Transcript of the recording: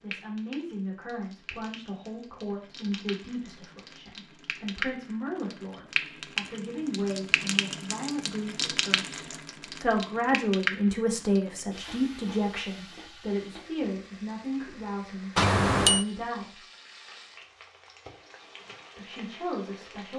This amazing occurrence plunged the whole court into the deepest affliction, and Prince Mirliflor, after giving way to the most violent grief at first, fell gradually into a state of such deep dejection that it was feared if nothing could rouse him, he would die. If she chose a special